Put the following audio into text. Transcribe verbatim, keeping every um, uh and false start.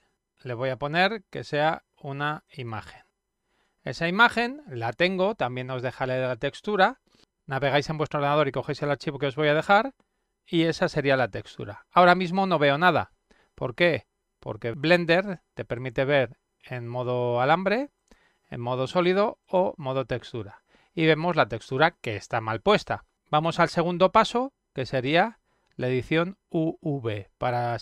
le voy a poner que sea una imagen. Esa imagen la tengo, también os dejaré la textura. Navegáis en vuestro ordenador y cogéis el archivo que os voy a dejar y esa sería la textura. Ahora mismo no veo nada. ¿Por qué? Porque Blender te permite ver en modo alambre, en modo sólido o modo textura. Y vemos la textura que está mal puesta. Vamos al segundo paso, que sería la edición U V, para